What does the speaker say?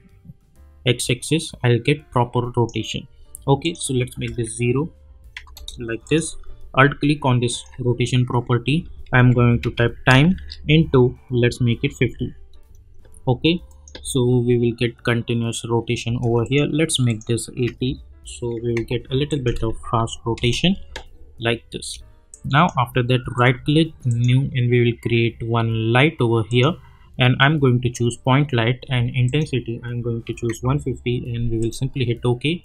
x-axis, I'll get proper rotation. Okay, so let's make this 0 like this. Alt click on this rotation property. I'm going to type time into, let's make it 50. Okay, so we will get continuous rotation over here. Let's make this 80, so we will get a little bit of fast rotation like this. Now after that, right click, new, and we will create one light over here, and I'm going to choose point light, and intensity I'm going to choose 150, and we will simply hit OK.